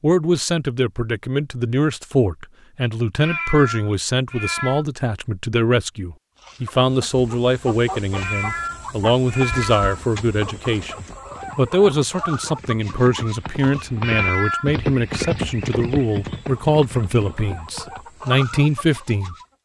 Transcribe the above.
Word was sent of their predicament to the nearest fort, and Lieutenant Pershing was sent with a small detachment to their rescue. He found the soldier life awakening in him, along with his desire for a good education. But there was a certain something in Pershing's appearance and manner which made him an exception to the rule recalled from Philippines. 1915.